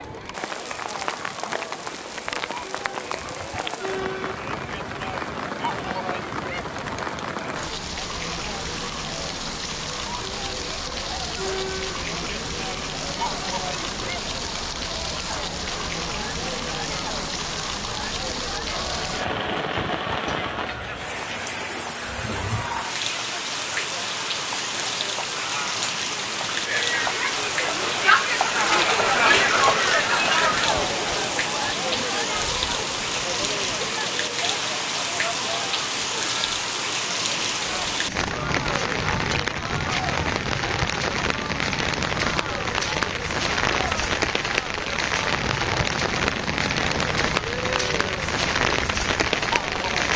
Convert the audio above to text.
(no speech)